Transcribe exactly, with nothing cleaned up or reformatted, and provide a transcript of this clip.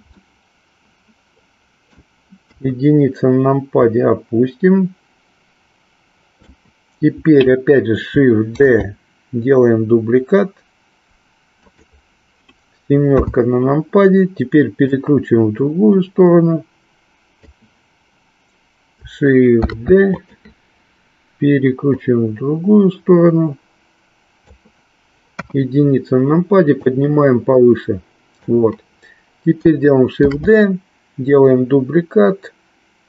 Единицы на нампаде опустим. Теперь опять же Shift-D делаем дубликат. Семерка на нампаде. Теперь перекручиваем в другую сторону. Shift-D. Перекручиваем в другую сторону. Единица на нампаде. Поднимаем повыше. Вот. Теперь делаем Shift-D. Делаем дубликат.